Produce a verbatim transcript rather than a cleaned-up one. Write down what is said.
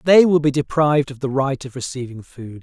they will be deprived of the right of receiving food.